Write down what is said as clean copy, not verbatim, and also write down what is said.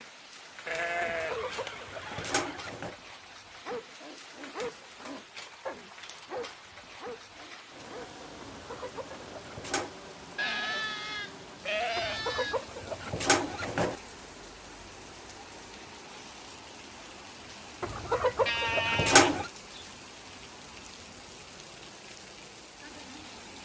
(no speech)